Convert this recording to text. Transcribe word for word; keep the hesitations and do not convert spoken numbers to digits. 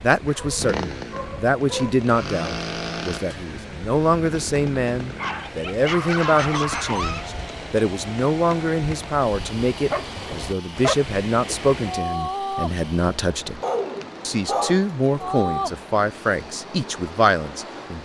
That which was certain, that which he did not doubt, was that he was no longer the same man, that everything about him was changed, that it was no longer in his power to make it as though the bishop had not spoken to him and had not touched it. Seized two more coins of five francs, each with violence,